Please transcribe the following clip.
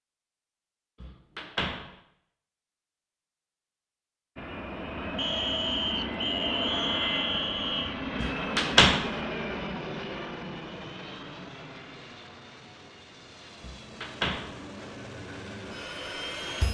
(no speech)